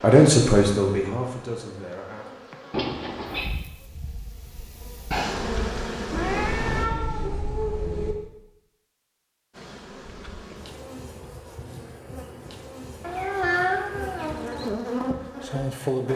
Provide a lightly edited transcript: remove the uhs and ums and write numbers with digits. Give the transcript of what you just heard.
I don't suppose there'll be half a dozen there. Someone's full of